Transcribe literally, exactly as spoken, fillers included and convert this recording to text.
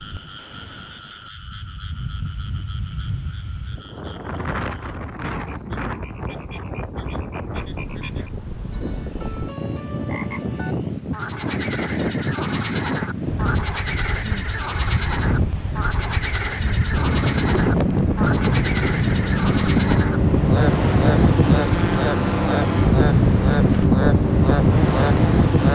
(no speech)